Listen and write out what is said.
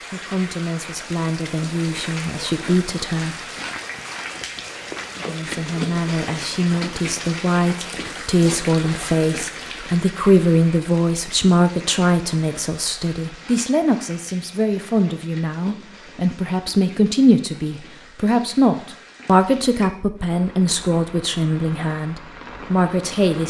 Her countenance was blander than usual as she greeted her. It was in her manner as she noticed the white, tear-swollen face and the quiver in the voice which Margaret tried to make so steady. "These Lennoxes seems very fond of you now, and perhaps may continue to be, perhaps not." Margaret took up a pen and scrawled with trembling hand. Margaret Haley